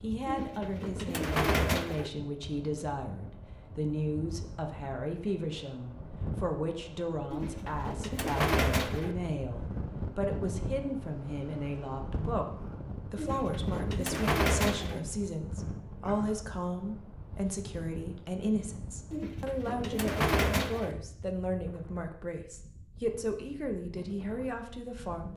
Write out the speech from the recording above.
He had under his name information which he desired, the news of Harry Feversham, for which Durrance asked by every mail, but it was hidden from him in a locked book. The flowers marked the sweet procession of seasons, all his calm and security and innocence, rather lounging at the floors than learning of Mark Brace. Yet so eagerly did he hurry off to the farm